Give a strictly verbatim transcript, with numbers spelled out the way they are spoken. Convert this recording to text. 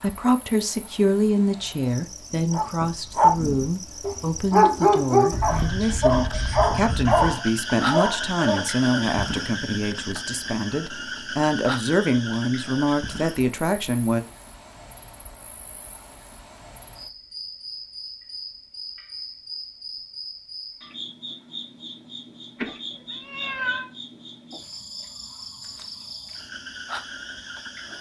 I propped her securely in the chair, then crossed the room, opened the door, and listened. Captain Frisbee spent much time in Sonoma after Company H was disbanded, and observing ones remarked that the attraction was...